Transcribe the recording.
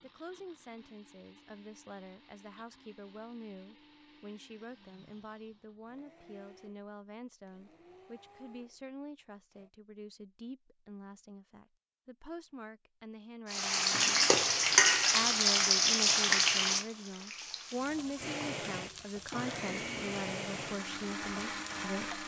The closing sentences of this letter, as the housekeeper well knew when she wrote them, embodied the one appeal to Noel Vanstone which could be certainly trusted to produce a deep and lasting effect. The postmark and the handwriting, admirably imitated from the original, warned Mrs. Lecount of the contents of the letter before she opened it.